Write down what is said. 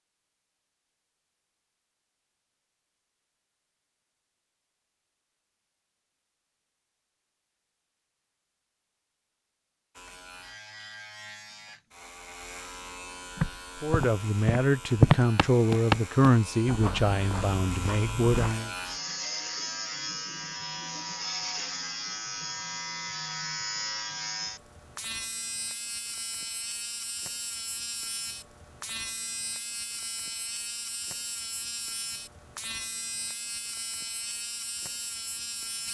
Report of the matter to the comptroller of the currency, which I am bound to make, would I?